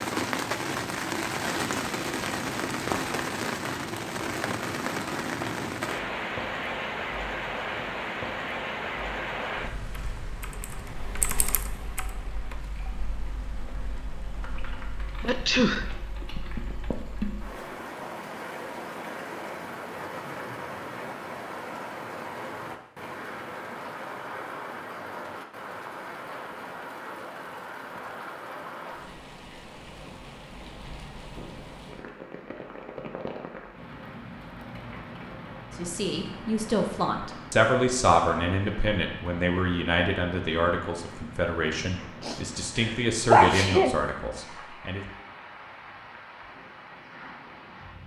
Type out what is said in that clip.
You see, you still flaunt. Severally sovereign and independent when they were united under the Articles of Confederation is distinctly asserted in those articles, and it